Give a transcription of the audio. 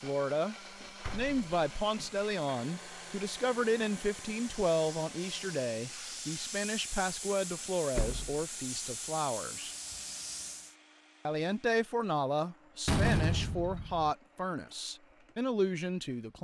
Florida, named by Ponce de Leon, who discovered it in 1512 on Easter Day, the Spanish Pascua de Flores, or Feast of Flowers. Caliente Fornala, Spanish for hot furnace, in allusion to the